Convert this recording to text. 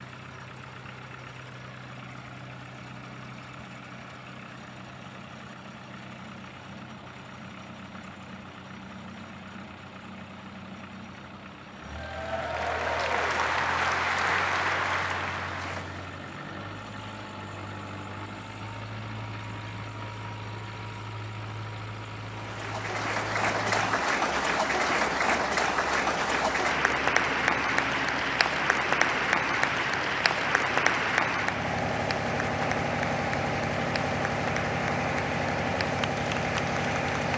(no speech)